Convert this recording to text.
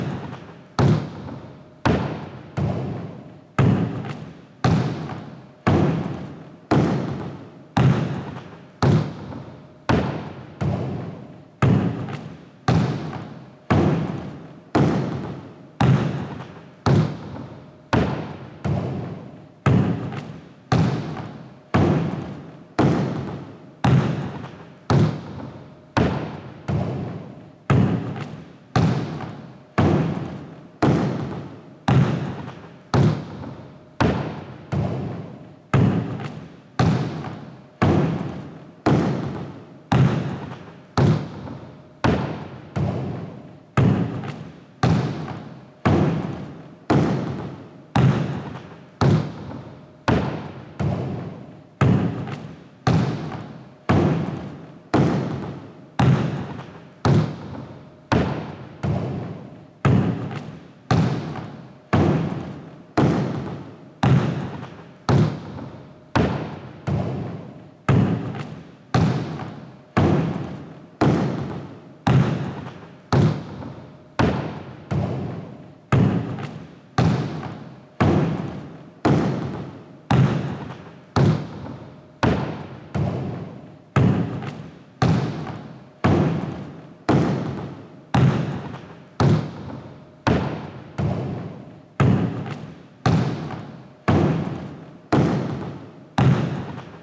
(no speech)